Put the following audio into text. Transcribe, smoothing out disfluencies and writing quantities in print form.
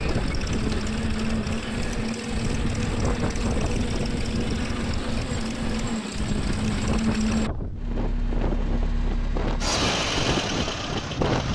(no speech)